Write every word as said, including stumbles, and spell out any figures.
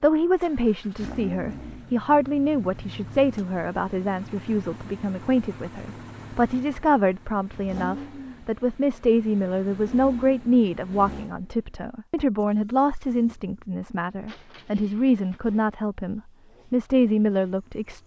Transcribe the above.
Though he was impatient to see her, he hardly knew what he should say to her about his aunt's refusal to become acquainted with her; but he discovered, promptly enough, that with Miss Daisy Miller there was no great need of walking on tiptoe. Winterbourne had lost his instinct in this matter, and his reason could not help him. Miss Daisy Miller looked extremely